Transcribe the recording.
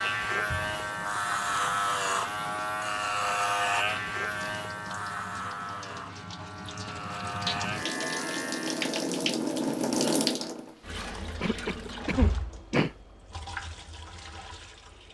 (no speech)